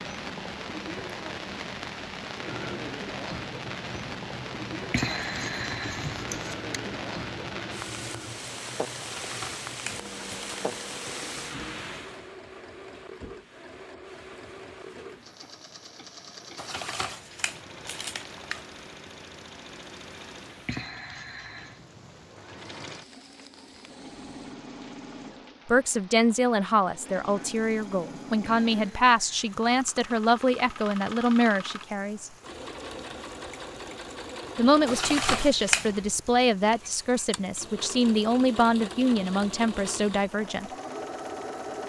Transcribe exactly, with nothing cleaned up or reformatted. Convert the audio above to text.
Burks of Denzil and Hollis, their ulterior goal. When Conmee had passed, she glanced at her lovely echo in that little mirror she carries. The moment was too propitious for the display of that discursiveness which seemed the only bond of union among tempers so divergent.